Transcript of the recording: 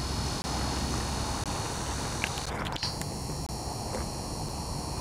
(no speech)